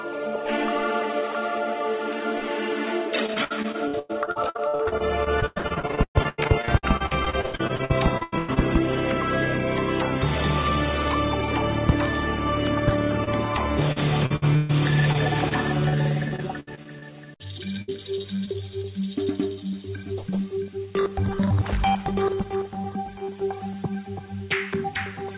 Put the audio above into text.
(no speech)